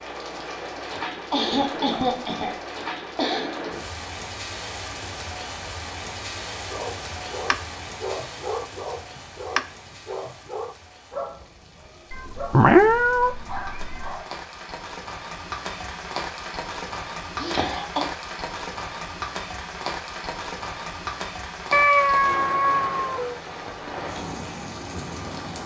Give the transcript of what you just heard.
(no speech)